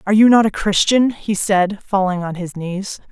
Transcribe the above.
"Are you not a Christian?" he said, falling on his knees.